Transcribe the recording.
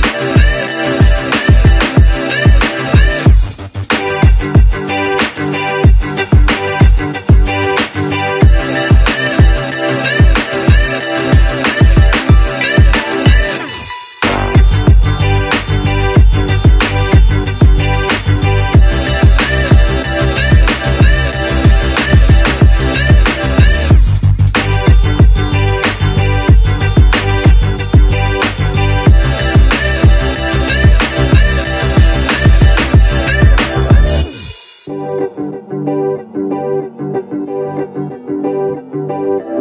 (no speech)